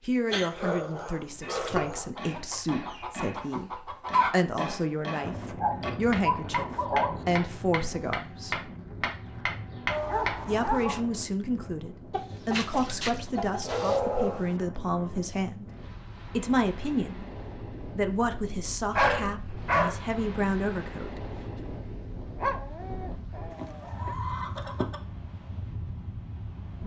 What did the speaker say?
"Here are your 136 francs and 8 sous," said he, "and also your knife, your handkerchief, and 4 cigars." The operation was soon concluded, and Lecoq swept the dust off the paper into the palm of his hand. It's my opinion that what with his soft cap and his heavy brown overcoat,